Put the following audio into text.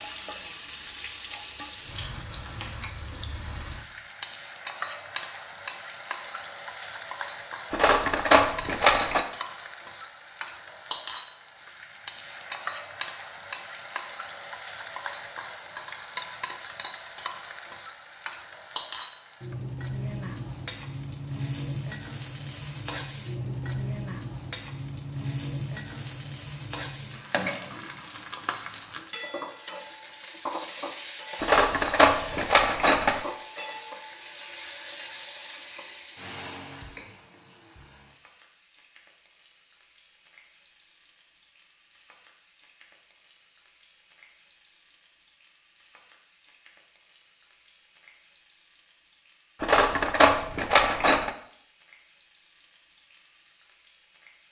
(no speech)